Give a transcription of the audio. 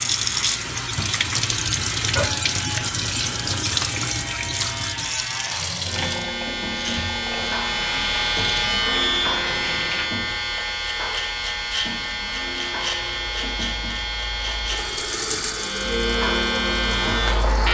(no speech)